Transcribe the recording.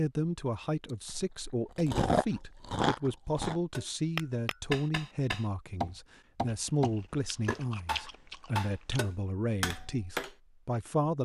them to a height of 6 or 8 feet, it was possible to see their tawny head markings, their small glistening eyes, and their terrible array of teeth. By far the